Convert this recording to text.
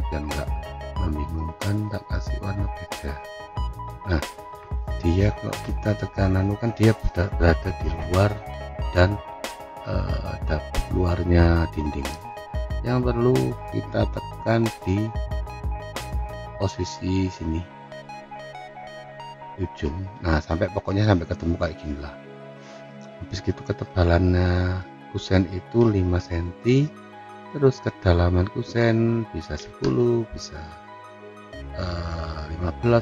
dan nggak membingungkan, tak kasih warna beda. Nah, dia kalau kita tekan nano kan dia berada di luar dan dapat luarnya dinding. Yang perlu kita tekan di posisi sini ujung. Nah, pokoknya sampai ketemu kayak gini lah. Habis gitu ketebalannya kusen itu 5 cm, terus kedalaman kusen bisa 10, bisa 15